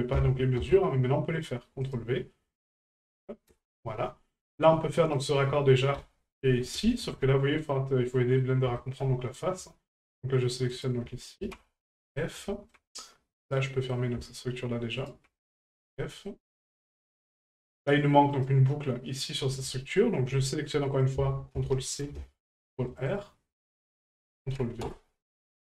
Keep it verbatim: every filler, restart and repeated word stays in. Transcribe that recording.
pas donc les mesures, hein, mais maintenant on peut les faire. contrôle V. Voilà. Là, on peut faire donc ce raccord déjà qui est ici, sauf que là, vous voyez, il faut, il faut aider Blender à comprendre donc, la face. Donc là, je sélectionne donc ici, F. Là, je peux fermer donc, cette structure-là déjà. F. Là, il nous manque donc une boucle ici sur cette structure. Donc je sélectionne encore une fois, contrôle C, contrôle R, contrôle V.